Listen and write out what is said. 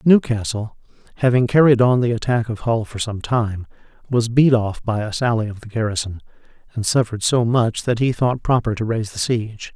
Newcastle, having carried on the attack of Hull for some time, was beat off by a sally of the garrison, and suffered so much that he thought proper to raise the siege.